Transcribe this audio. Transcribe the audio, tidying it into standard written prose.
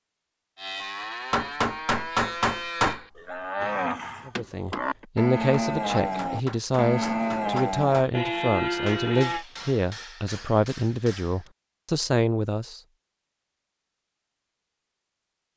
Everything. In the case of a Czech, he decides to retire into France and to live here as a private individual. The same with us.